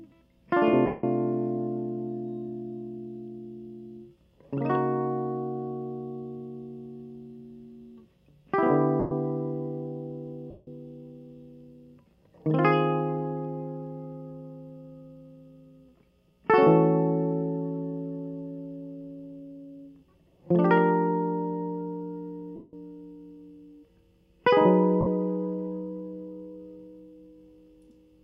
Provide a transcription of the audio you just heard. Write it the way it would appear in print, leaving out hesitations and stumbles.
(no speech)